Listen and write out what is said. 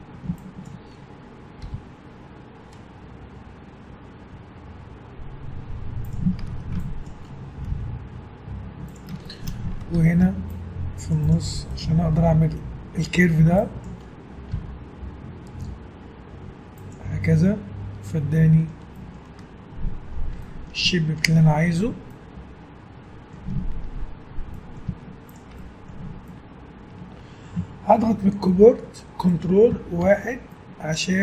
وهنا في النص عشان اقدر اعمل الكيرف ده هكذا، فاداني الشيب اللي انا عايزه. هضغط من الكيبورد كنترول 1 عشان